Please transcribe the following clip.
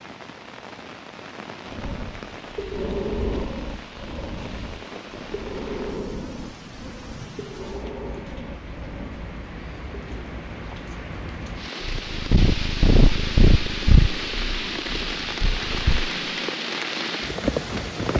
(no speech)